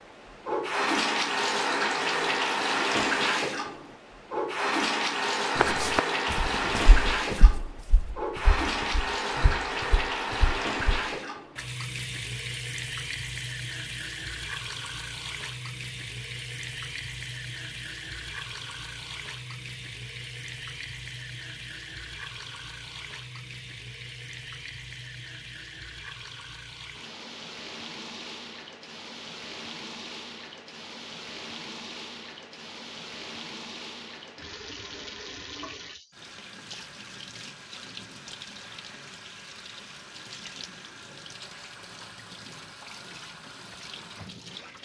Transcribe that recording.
(no speech)